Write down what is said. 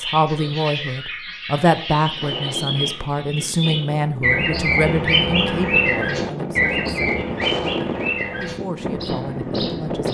hobbling boyhood, of that backwardness on his part in assuming manhood which had rendered him incapable of making himself acceptable before she had fallen into the clutches